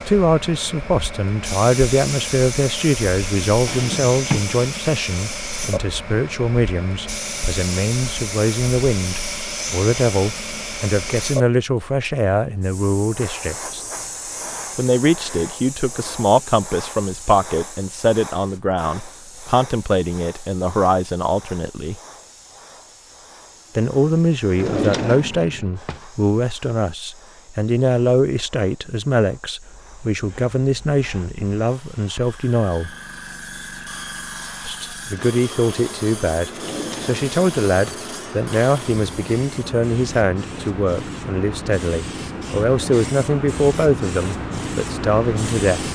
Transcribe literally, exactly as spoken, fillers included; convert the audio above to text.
Two artists of Boston, tired of the atmosphere of their studios, resolve themselves in joint session into spiritual mediums as a means of raising the wind, or the devil, and of getting a little fresh air in the rural districts. When they reached it, Hugh took a small compass from his pocket and set it on the ground, contemplating it and the horizon alternately. Then all the misery of that low station will rest on us, and in our low estate as Meleks, we shall govern this nation in love and self-denial. The goody thought it too bad, so she told the lad that now he must begin to turn his hand to work and live steadily, or else there was nothing before both of them but starving to death.